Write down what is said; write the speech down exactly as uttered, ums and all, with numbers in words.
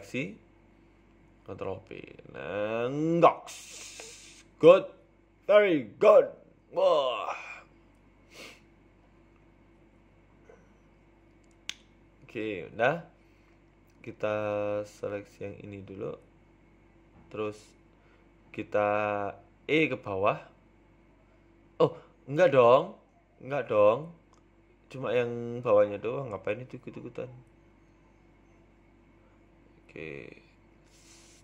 seleksi, Ctrl P. Nah, ngoks. Good. Very good. Wah. Oke, udah. Kita seleksi yang ini dulu. Terus kita E ke bawah. Oh, enggak dong. Enggak dong. Cuma yang bawahnya doang. Ngapain itu ikut-ikutan? Oke.